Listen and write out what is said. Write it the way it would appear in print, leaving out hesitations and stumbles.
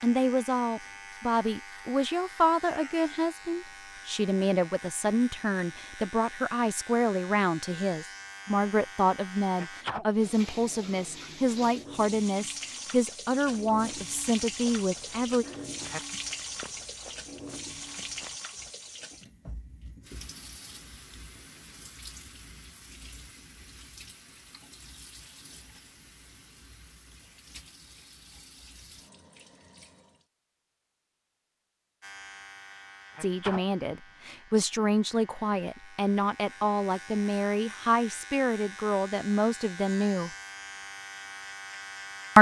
And they was all, "Bobby, was your father a good husband?" she demanded with a sudden turn that brought her eyes squarely round to his. Margaret thought of Ned, of his impulsiveness, his light-heartedness, his utter want of sympathy with every... demanded, was strangely quiet and not at all like the merry, high-spirited girl that most of them knew.